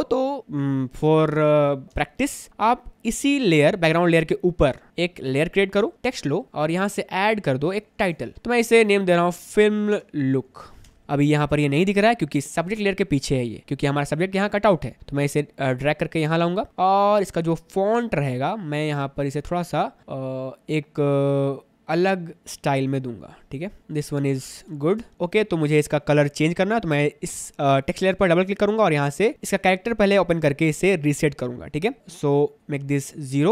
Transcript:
तो for practice आप इसी लेयर, बैकग्राउंड लेयर के ऊपर एक लेयर क्रिएट करो, टेक्स्ट लो और यहाँ से ऐड कर दो एक टाइटल। तो मैं इसे नेम दे रहा हूँ फिल्म लुक। अभी यहाँ पर ये नहीं दिख रहा है क्योंकि सब्जेक्ट लेयर के पीछे है ये, क्योंकि हमारा सब्जेक्ट यहाँ कट आउट है। तो मैं इसे ड्रैग करके यहाँ लाऊंगा और इसका जो फॉन्ट रहेगा मैं यहाँ पर इसे थोड़ा सा एक अलग स्टाइल में दूंगा। ठीक है, this one is good. Okay, तो मुझे इसका कलर चेंज करना है तो मैं इस टेक्स्ट लेयर पर डबल क्लिक करूंगा और यहाँ से इसका कैरेक्टर पहले ओपन करके इसे रीसेट करूंगा। ठीक है, सो मेक दिस 0